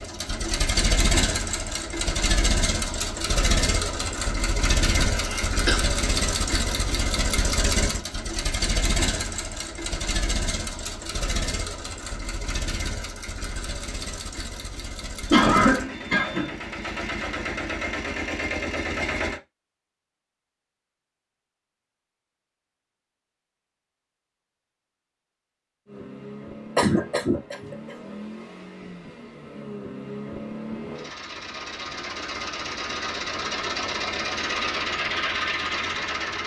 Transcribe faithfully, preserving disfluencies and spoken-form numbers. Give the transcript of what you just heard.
(no speech)